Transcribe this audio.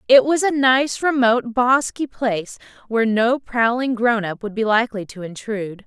It was a nice, remote, bosky place where no prowling grown-up would be likely to intrude.